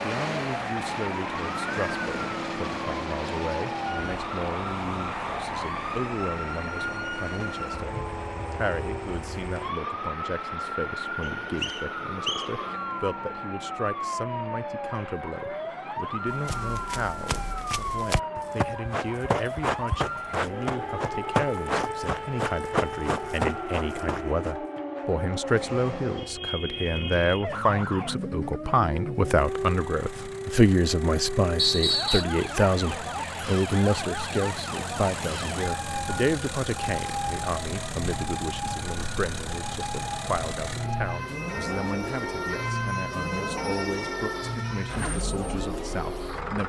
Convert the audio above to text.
The army withdrew slowly towards Strasbourg, 25 miles away, and the next morning the Union forces in overwhelming numbers occupied Winchester. Harry, who had seen that look upon Jackson's face when he gazed back at Winchester, felt that he would strike some mighty counter-blow, but he did not know how or when. They had endured every hardship and knew how to take care of themselves in any kind of country and in any kind of weather. Before him stretched low hills, covered here and there with fine groups of oak or pine, without undergrowth. The figures of my spies say 38,000, and we can muster scarcely 5,000 here. The day of departure came, and the army, amid the good wishes of many friends and Winchester, filed out of the town. Most of them were inhabited, yes, and their owners always brought to the commission to the soldiers of the South.